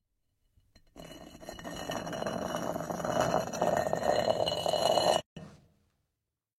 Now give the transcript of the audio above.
(no speech)